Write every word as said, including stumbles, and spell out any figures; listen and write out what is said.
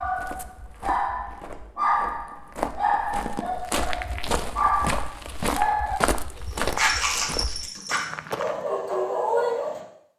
(no speech)